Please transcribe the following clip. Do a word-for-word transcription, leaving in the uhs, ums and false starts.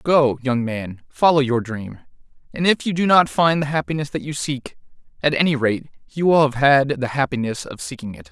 Go, young man, follow your dream. And if you do not find the happiness that you seek, at any rate, you will have had the happiness of seeking it.